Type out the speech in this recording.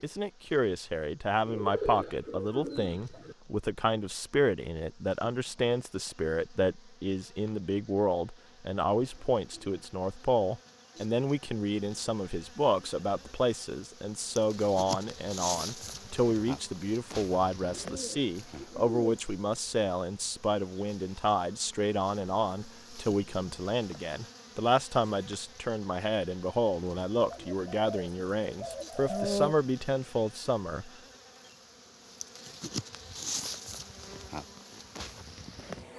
Isn't it curious, Harry, to have in my pocket a little thing with a kind of spirit in it that understands the spirit that is in the big world and always points to its North Pole? And then we can read in some of his books about the places, and so go on and on, till we reach the beautiful wide restless sea, over which we must sail in spite of wind and tide, straight on and on, till we come to land again. The last time I just turned my head, and behold, when I looked, you were gathering your reins. For if the summer be tenfold summer,